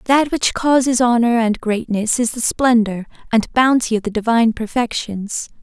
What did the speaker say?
That which causes honor and greatness is the splendor and bounty of the divine perfections.